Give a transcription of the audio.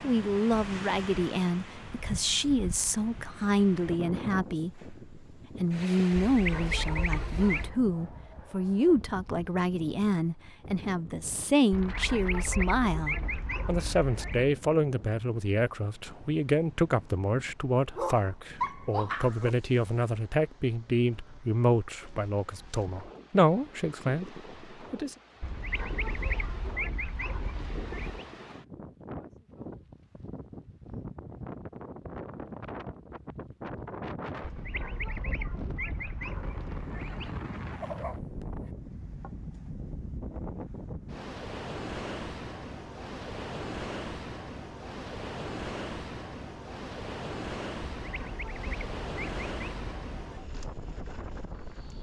We love Raggedy Ann because she is so kindly and happy. And we know we shall like you too, for you talk like Raggedy Ann and have the same cheery smile. On the 7th day following the battle with the aircraft, we again took up the march toward Thark, or probability of another attack being deemed remote by Locust Tomo. No, she exclaimed. It is...